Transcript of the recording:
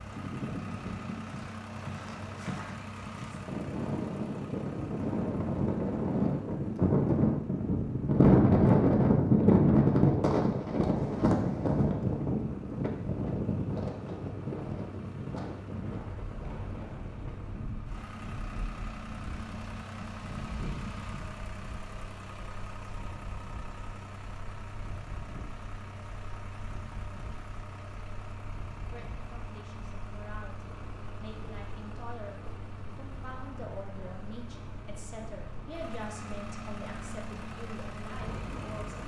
The order of nature, etc. Readjustment of the accepted theory of life involves